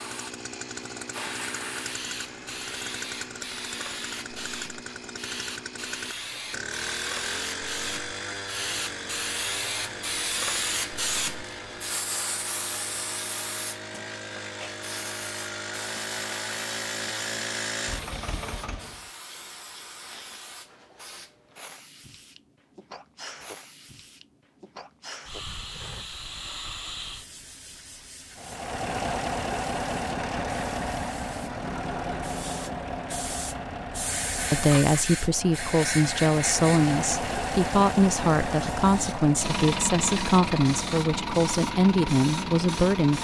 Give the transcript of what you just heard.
Day as he perceived Coulson's jealous sulliness, he thought in his heart that the consequence of the excessive confidence for which Coulson envied him was a burden